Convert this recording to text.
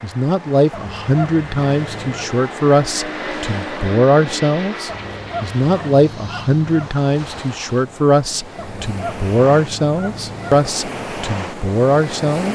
Is not life 100 times too short for us to bore ourselves? Is not life 100 times too short for us to bore ourselves? For us to bore ourselves?